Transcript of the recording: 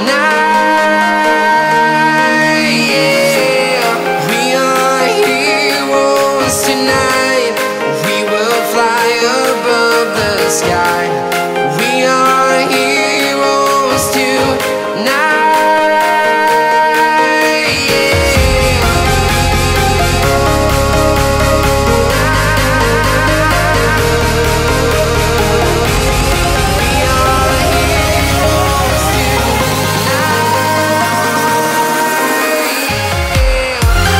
(no speech)